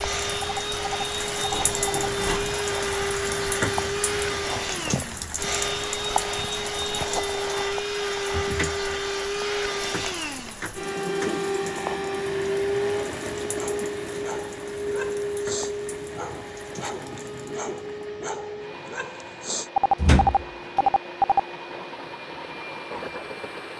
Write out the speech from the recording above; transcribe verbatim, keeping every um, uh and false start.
(no speech)